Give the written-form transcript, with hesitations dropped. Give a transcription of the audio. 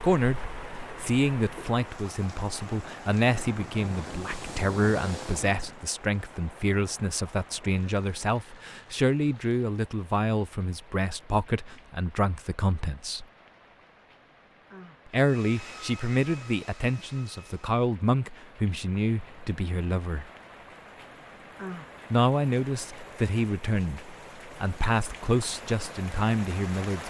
Cornered, seeing that flight was impossible unless he became the Black Terror and possessed the strength and fearlessness of that strange other self, Shirley drew a little vial from his breast pocket and drank the contents. Airily, she permitted the attentions of the cowled monk, whom she knew to be her lover. Now I noticed that he returned, and passed close just in time to hear Millard's